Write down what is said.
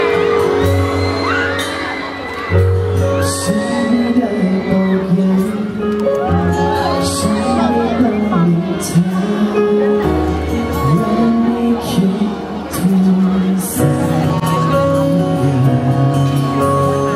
(no speech)